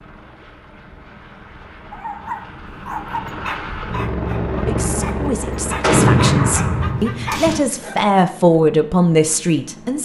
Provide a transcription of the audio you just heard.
Exquisite satisfactions. Let us fare forward upon this street and